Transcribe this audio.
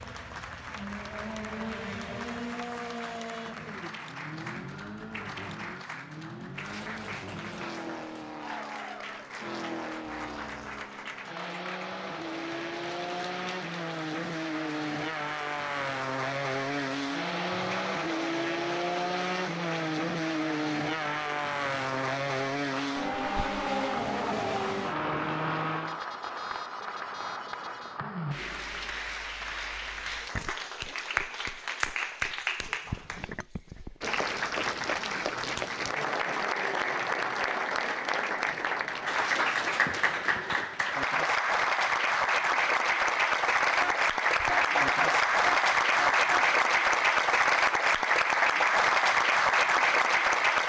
(no speech)